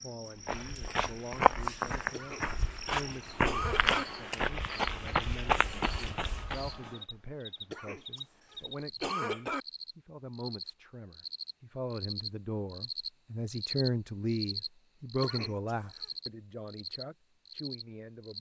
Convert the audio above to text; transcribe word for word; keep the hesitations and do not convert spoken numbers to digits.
Paul and he belong to each other forever. No mysterious separation could ever menaced the two. Ralph had been prepared for the question, but when it came, he felt a moment's tremor. She followed him to the door, and as he turned to leave, he broke into a laugh. "Did Johnny Chuck, chewing the end of a